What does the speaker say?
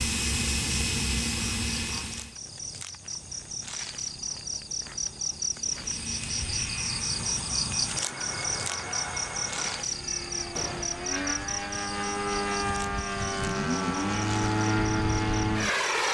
(no speech)